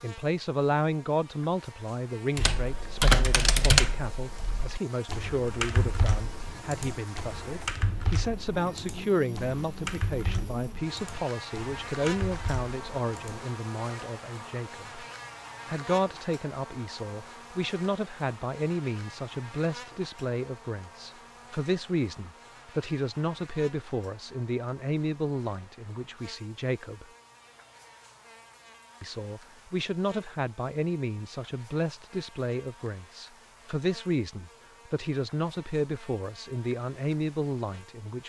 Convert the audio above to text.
In place of allowing God to multiply the ring-straked, speckled and spotted cattle, as he most assuredly would have done had he been trusted, he sets about securing their multiplication by a piece of policy which could only have found its origin in the mind of a Jacob. Had God taken up Esau, we should not have had by any means such a blessed display of grace, for this reason, that he does not appear before us in the unamiable light in which we see Jacob. Esau, we should not have had by any means such a blessed display of grace, for this reason, that he does not appear before us in the unamiable light in which